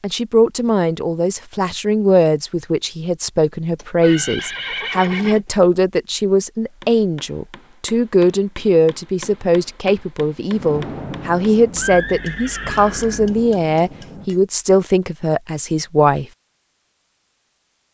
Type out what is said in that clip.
and she brought to mind all those flattering words with which he had spoken her praises, how he had told her that she was an angel, too good and pure to be supposed capable of evil, how he had said that in his castles in the air he would still think of her as his wife.